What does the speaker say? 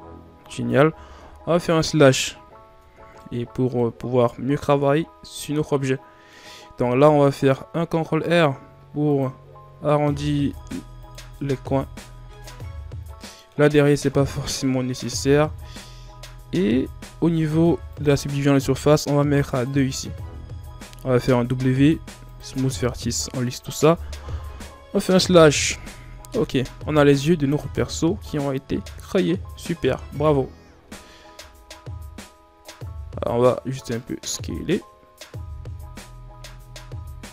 Génial. On va faire un slash. Et pour pouvoir mieux travailler sur notre objet. Donc là, on va faire un CTRL R pour arrondir les coins. Là derrière, c'est pas forcément nécessaire. Et au niveau de la subdivision de surface, on va mettre à 2 ici. On va faire un W, smooth vertex, on lisse tout ça. On fait un slash. Ok, on a les yeux de notre perso qui ont été créés. Super, bravo. Alors on va juste un peu scaler.